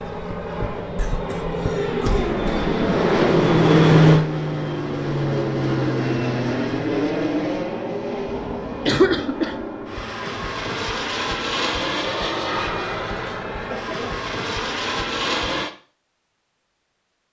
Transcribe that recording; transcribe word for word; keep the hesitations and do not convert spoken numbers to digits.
(no speech)